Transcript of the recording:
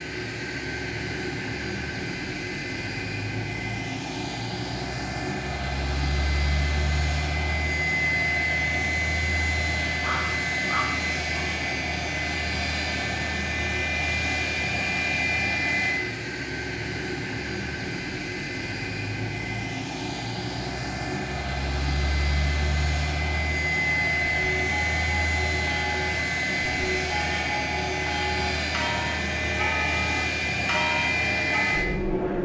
(no speech)